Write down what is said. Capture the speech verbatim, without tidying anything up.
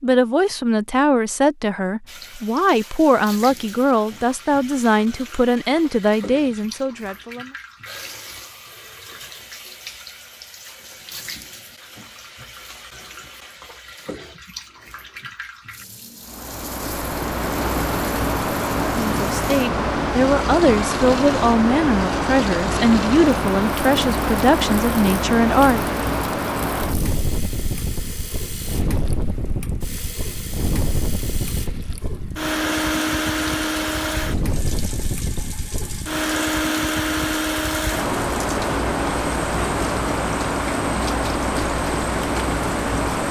But a voice from the tower said to her, "Why, poor unlucky girl, dost thou design to put an end to thy days in so dreadful a manner?" There were others filled with all manner of treasures and beautiful and precious productions of nature and art.